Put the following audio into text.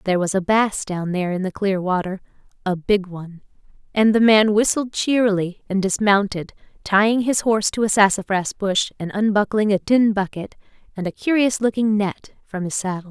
There was a bass down there in the clear water, a big one, and the man whistled cheerily and dismounted, tying his horse to a sassafras bush and unbuckling a tin bucket and a curious-looking net from his saddle.